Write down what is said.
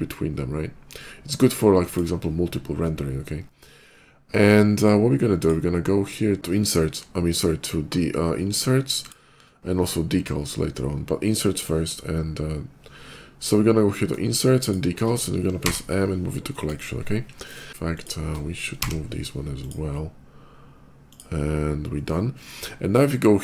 between them, right? It's good for, like, for example, multiple rendering, okay? And what we're gonna do, we're gonna go here to inserts, to the inserts, and also decals later on, but inserts first. And so we're gonna go here to inserts and decals, and we're gonna press M and move it to collection, okay? In fact, we should move this one as well. And we're done. And now if you go